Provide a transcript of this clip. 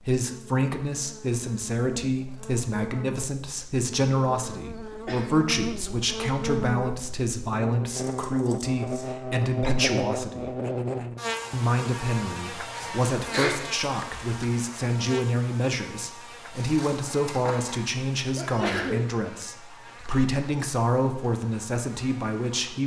His frankness, his sincerity, his magnificence, his generosity were virtues which counterbalanced his violence, cruelty, and impetuosity. The mind of Henry was at first shocked with these sanguinary measures, and he went so far as to change his garb and dress, pretending sorrow for the necessity by which he